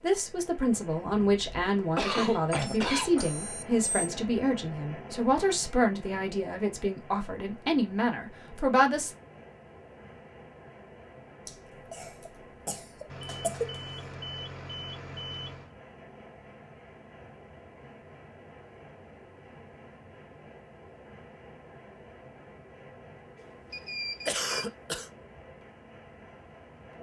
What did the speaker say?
This was the principle on which Anne wanted her father to be proceeding, his friends to be urging him. Sir Walter spurned the idea of its being offered in any manner, forbade this.